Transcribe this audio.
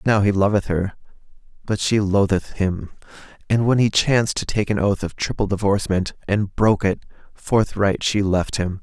Now he loveth her, but she loatheth him. And when he chanced to take an oath of triple divorcement, and broke it, forthright she left him.